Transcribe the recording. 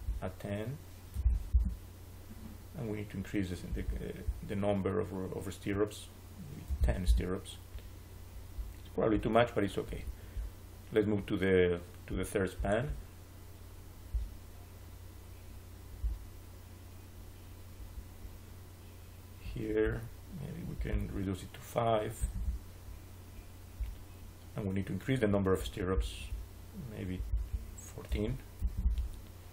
at 10, and we need to increase this the number of stirrups, 10 stirrups. It's probably too much, but it's okay. Let's move to the third span. Here, maybe we can reduce it to 5, and we need to increase the number of stirrups, maybe 14.